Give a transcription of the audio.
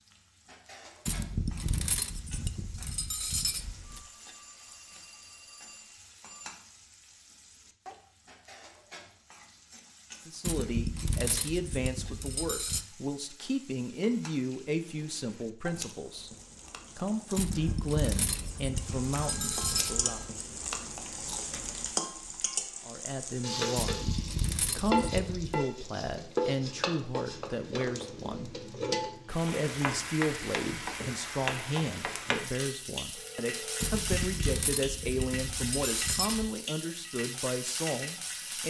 Facility as he advanced with the work, whilst keeping in view a few simple principles. Come from deep glen and from mountain are at them below. Come every hill plaid and true heart that wears one. Come every steel blade and strong hand that bears one. Have been rejected as alien from what is commonly understood by song